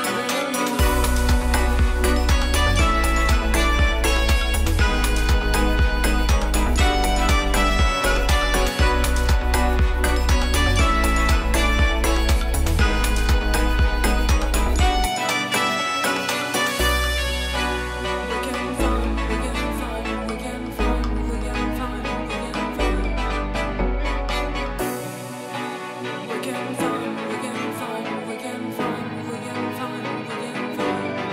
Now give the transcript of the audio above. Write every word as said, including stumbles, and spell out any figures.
(no speech)